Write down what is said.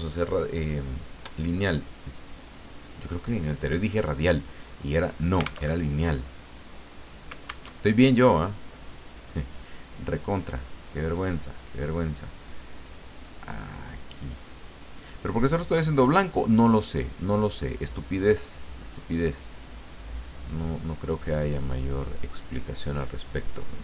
hacer lineal. Yo creo que en el anterior dije radial y era lineal. Estoy bien yo, recontra, qué vergüenza, aquí. Pero ¿por qué solo estoy haciendo blanco? No lo sé, estupidez. No creo que haya mayor explicación al respecto.